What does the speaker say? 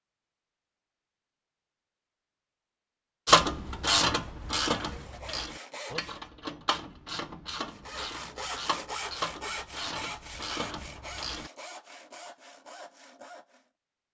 (no speech)